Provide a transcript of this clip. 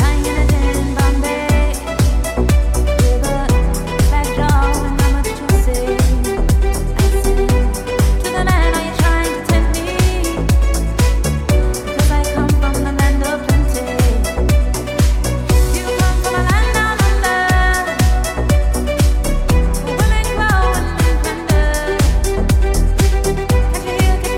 (no speech)